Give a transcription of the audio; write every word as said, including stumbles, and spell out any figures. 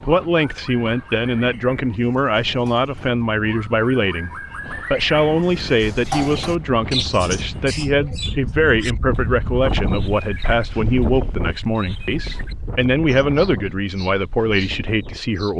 What lengths he went then in that drunken humor I shall not offend my readers by relating, but shall only say that he was so drunk and sottish that he had a very imperfect recollection of what had passed when he awoke the next morning. And then we have another good reason why the poor lady should hate to see her